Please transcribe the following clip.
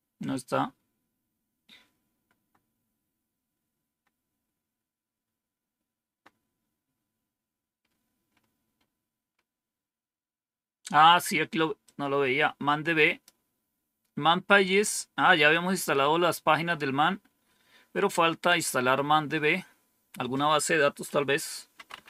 No está. Ah, sí, aquí no lo veía. ManDB. ManPages. Ah, ya habíamos instalado las páginas del Man. Pero falta instalar ManDB. Alguna base de datos tal vez.